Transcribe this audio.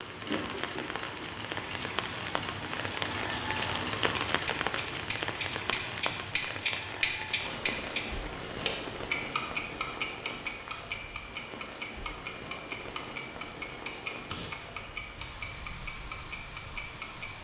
(no speech)